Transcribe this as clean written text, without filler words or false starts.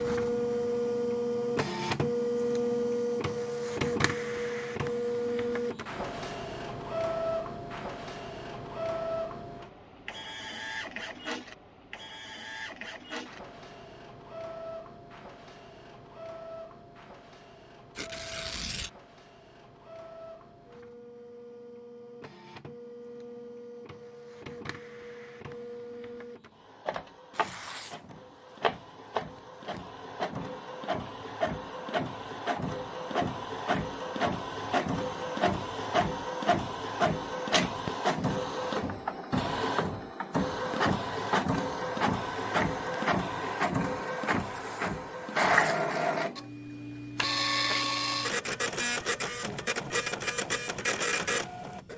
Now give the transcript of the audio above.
(no speech)